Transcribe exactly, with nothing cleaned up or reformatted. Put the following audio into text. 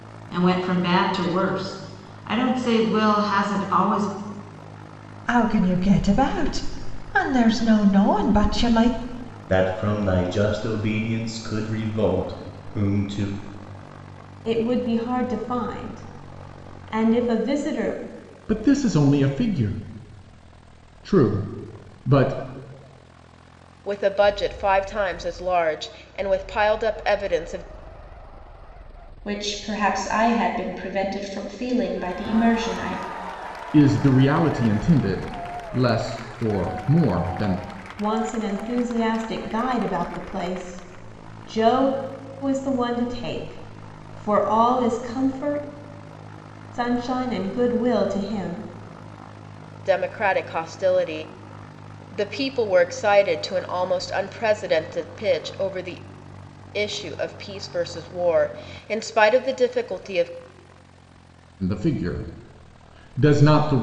and went from bad to worse. I don't say Will hasn't always... How can you get about? And there's no knowing but you like... That from thy just obedience could revolt, whom to... It would be hard to find. And if a visitor... But this is only a figure. True, but... With a budget five times as large, and with piled-up evidence of... Which perhaps I had been prevented from feeling by the immersion I... Is the reality intended less or more than... Once an enthusiastic guide about the place, Joe was the one to take, for all is comfort, sunshine, and goodwill to him. Democratic hostility. The people were excited to an almost unprecedented pitch over the issue of peace versus war, in spite of the difficulty of... The figure. Does not the